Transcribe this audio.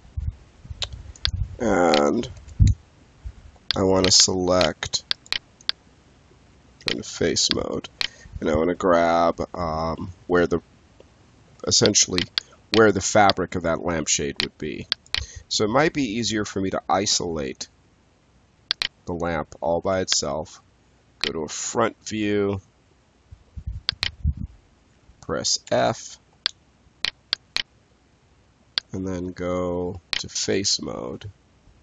and I want to select face mode, and I want to grab essentially where the fabric of that lampshade would be. So it might be easier for me to isolate the lamp all by itself, go to a front view, press F, and then go to face mode.